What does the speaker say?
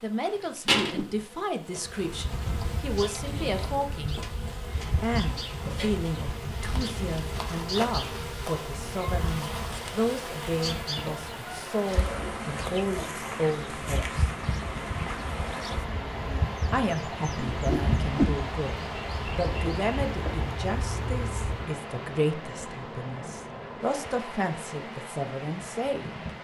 The medical student defied description. He was simply a Hawking, and feeling enthusiasm and love for his sovereign, rose again and was restored in all its old force. I am happy when I can do good, but to remedy injustice is the greatest happiness. Rostov fancied the sovereign saying.